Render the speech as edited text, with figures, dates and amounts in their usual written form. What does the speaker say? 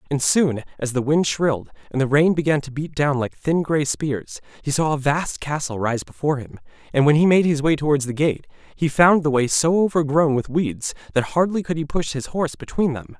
And soon, as the wind shrilled and the rain began to beat down like thin gray spears, he saw a vast castle rise before him, and when he made his way towards the gate, he found the way so overgrown with weeds that hardly could he push his horse between them.